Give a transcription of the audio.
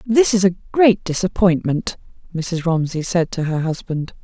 "This is a great disappointment," Mrs. Romsey said to her husband.